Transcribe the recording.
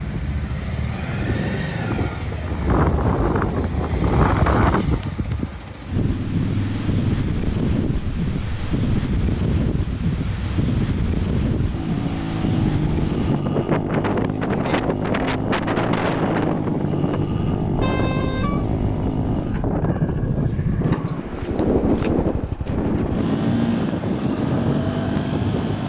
(no speech)